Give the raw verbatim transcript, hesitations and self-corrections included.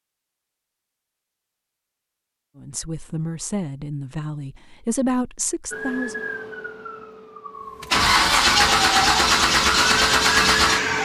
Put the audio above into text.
With the Merced in the valley is about six thousand.